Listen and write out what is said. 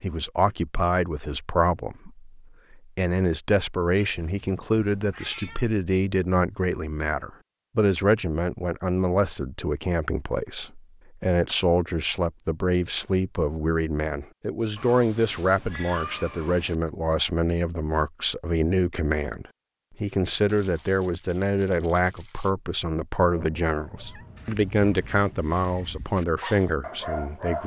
He was occupied with his problem, and in his desperation he concluded that the stupidity did not greatly matter. But his regiment went unmolested to a camping place, and its soldiers slept the brave sleep of wearied men. It was during this rapid march that the regiment lost many of the marks of a new command. He considered that there was denoted a lack of purpose on the part of the generals. He began to count the miles upon their fingers, and they